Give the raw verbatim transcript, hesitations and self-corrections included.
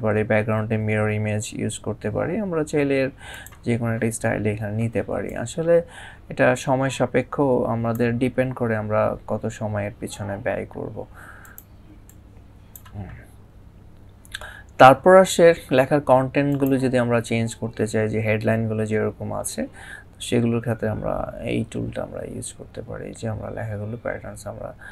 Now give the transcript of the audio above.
পারি ব্যাকগ্রাউন্ডে mirror image use করতে পারি আমরা চাইলে যে কোনো একটা স্টাইল এখানে নিতে পারি আসলে এটা সময় সাপেক্ষ আমাদের ডিপেন্ড করে আমরা কত সময়ের পিছনে ব্যয় করব তারপর আসে লেখার কন্টেন্টগুলো যদি আমরা চেঞ্জ করতে চাই যে হেডলাইনগুলো যেরকম আছে সেগুলোর ক্ষেত্রে আমরা এই টুলটা আমরা ইউজ করতে পারি যে আমরা লেখাগুলো প্যাটার্নস আমরা